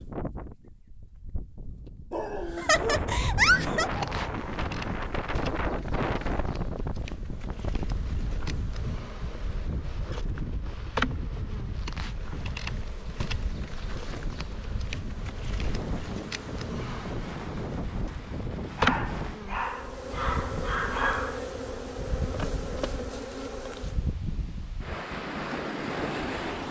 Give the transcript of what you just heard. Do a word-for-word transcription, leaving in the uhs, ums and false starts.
(no speech)